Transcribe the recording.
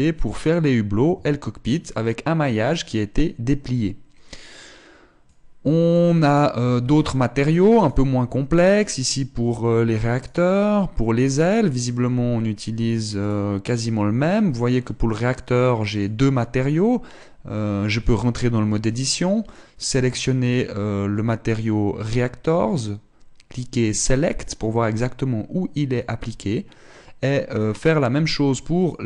pour faire les hublots et le cockpit avec un maillage qui a été déplié. On a d'autres matériaux un peu moins complexes, ici pour les réacteurs, pour les ailes, visiblement on utilise quasiment le même. Vous voyez que pour le réacteur j'ai deux matériaux, je peux rentrer dans le mode édition, sélectionner le matériau Reactors, cliquer Select pour voir exactement où il est appliqué, et faire la même chose pour